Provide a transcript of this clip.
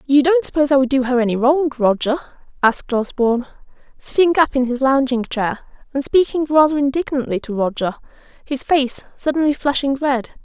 "You don't suppose I would do her any wrong, Roger?" asked Osborne, sitting up in his lounging chair and speaking rather indignantly to Roger, his face suddenly flushing red.